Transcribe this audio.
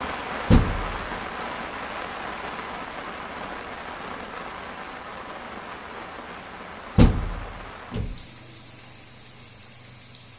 (no speech)